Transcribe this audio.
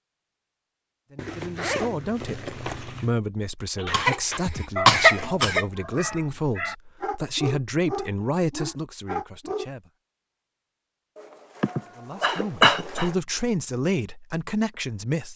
Then put it in the store, don't it?" murmured Miss Priscilla, ecstatically, as she hovered over the glistening folds that she had draped in riotous luxury across the chair back. The last moment told of trains delayed and connections missed.